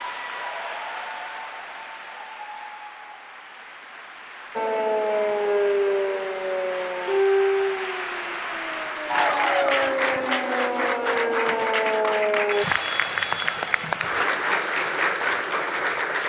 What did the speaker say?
(no speech)